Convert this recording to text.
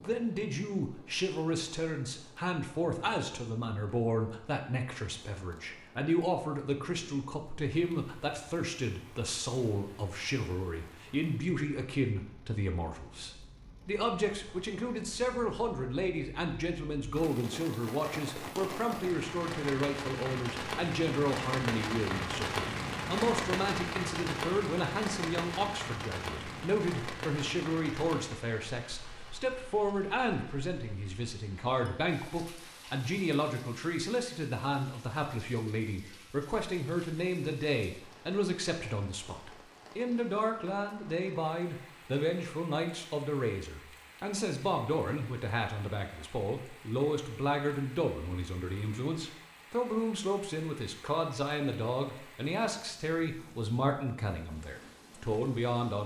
Then did you, chivalrous Terence, hand forth as to the manner born that nectarous beverage, and you offered the crystal cup to him that thirsted the soul of chivalry, in beauty akin to the immortals. The objects, which included several hundred ladies' and gentlemen's gold and silver watches, were promptly restored to their rightful owners, and general harmony reigned supreme. A most romantic incident occurred when a handsome young Oxford graduate, noted for his chivalry towards the fair sex, stepped forward and, presenting his visiting card, bank book, and genealogical tree, solicited the hand of the hapless young lady, requesting her to name the day, and was accepted on the spot. In the dark land they bide, the vengeful knights of the razor. And says Bob Doran, with the hat on the back of his pole, lowest blackguard in Dublin when he's under the influence. Toblerone slopes in with his cod's eye and the dog, and he asks Terry, was Martin Cunningham there? Tone beyond